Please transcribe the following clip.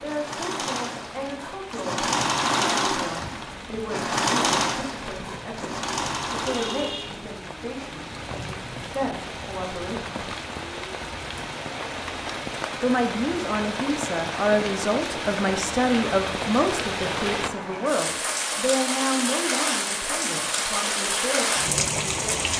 There are principles and a cultural they were participating efforts to put a rich demonstration of success collaboration. Though my views on ahimsa are a result of my study of most of the faiths of the world, they are now no longer dependent upon the authority